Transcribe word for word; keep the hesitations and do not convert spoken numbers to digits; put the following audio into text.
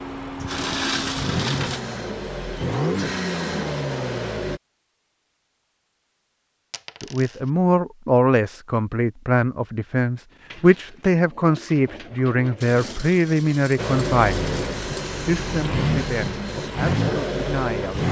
with a more or less complete plan of defense which they have conceived during their preliminary confinement. Systems prepare for absolute denial